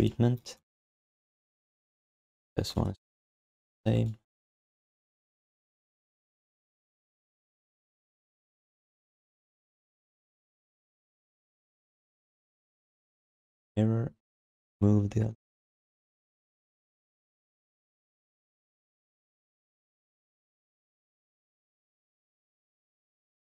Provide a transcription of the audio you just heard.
treatment. This one is the same. Mirror, move the other.